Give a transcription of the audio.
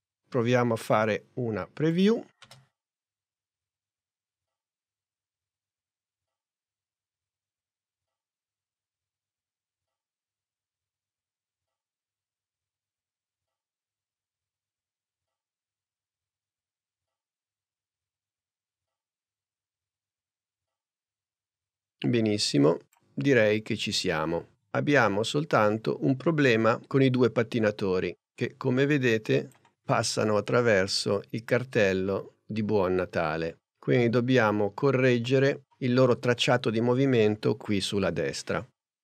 Proviamo a fare una preview. Benissimo, direi che ci siamo. Abbiamo soltanto un problema con i due pattinatori che, come vedete, passano attraverso il cartello di Buon Natale. Quindi dobbiamo correggere il loro tracciato di movimento qui sulla destra.